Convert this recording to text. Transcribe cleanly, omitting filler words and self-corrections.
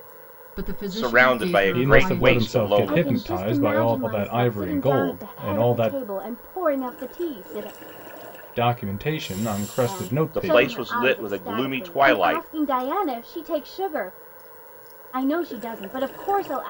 But the physician surrounded by a great waste below. He must have let himself get hypnotized by all that ivory and gold, and all that documentation on crested note paper. The place was lit with a gloomy twilight. I'm asking Diana if she takes sugar. I know she doesn't, but of course I'll